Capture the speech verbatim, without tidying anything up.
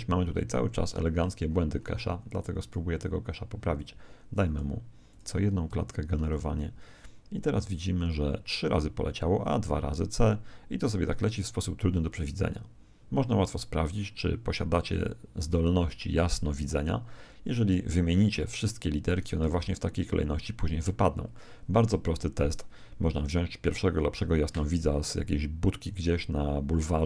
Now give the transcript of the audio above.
Mamy tutaj cały czas eleganckie błędy cache'a, dlatego spróbuję tego cache'a poprawić. Dajmy mu co jedną klatkę generowanie. I teraz widzimy, że trzy razy poleciało A, dwa razy C i to sobie tak leci w sposób trudny do przewidzenia. Można łatwo sprawdzić, czy posiadacie zdolności jasnowidzenia. Jeżeli wymienicie wszystkie literki, one właśnie w takiej kolejności później wypadną. Bardzo prosty test. Można wziąć pierwszego lepszego jasnowidza z jakiejś budki gdzieś na bulwarze